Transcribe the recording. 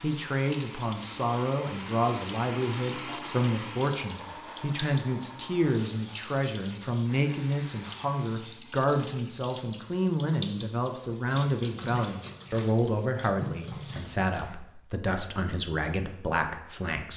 He trades upon sorrow and draws a livelihood from misfortune. He transmutes tears into treasure, and from nakedness and hunger garbs himself in clean linen and develops the round of his belly. He rolled over hurriedly and sat up, the dust on his ragged black flanks.